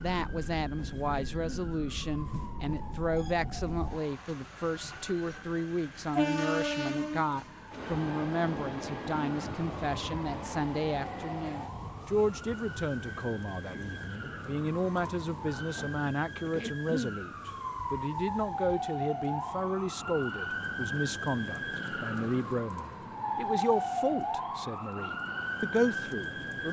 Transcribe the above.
That was Adam's wise resolution, and it throve excellently for the first 2 or 3 weeks on the nourishment it got from the remembrance of Dinah's confession that Sunday afternoon. George did return to Colmar that evening, being in all matters of business a man accurate and resolute, but he did not go till he had been thoroughly scolded for his misconduct by Marie Bromar. "It was your fault," said Marie. "To go through.